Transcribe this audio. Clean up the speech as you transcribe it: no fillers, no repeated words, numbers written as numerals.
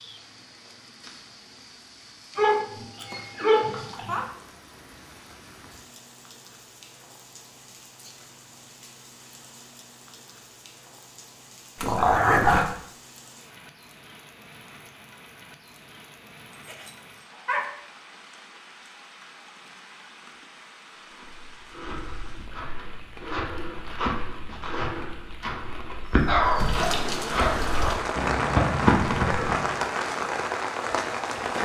(no speech)